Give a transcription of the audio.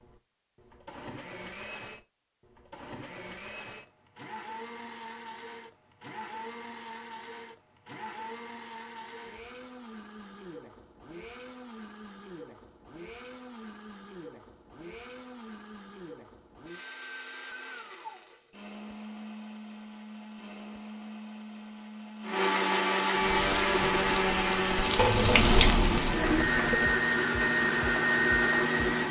(no speech)